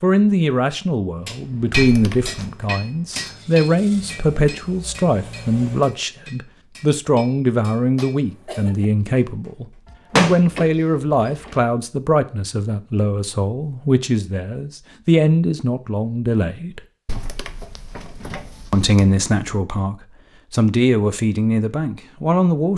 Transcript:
For in the irrational world, between the different kinds, there reigns perpetual strife and bloodshed, the strong devouring the weak and the incapable. And when failure of life clouds the brightness of that lower soul, which is theirs, the end is not long delayed. Hunting in this natural park. Some deer were feeding near the bank, while on the water